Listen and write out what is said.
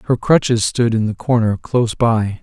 Her crutches stood in the corner close by.